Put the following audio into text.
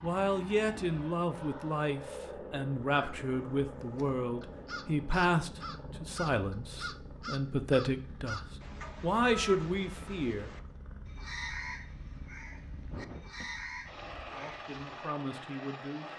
While yet in love with life and raptured with the world, he passed to silence and pathetic dust. Why should we fear? Often promised he would do